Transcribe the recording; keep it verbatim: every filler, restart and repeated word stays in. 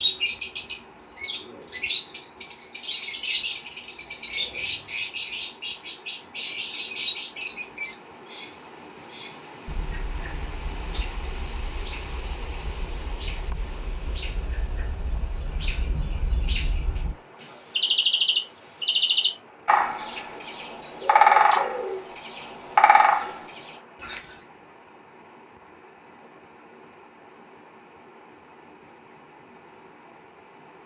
(no speech)